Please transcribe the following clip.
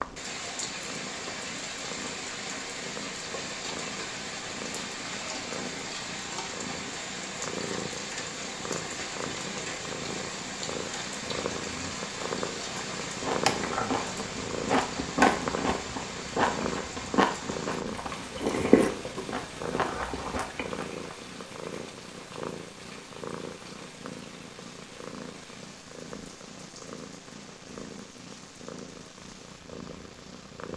(no speech)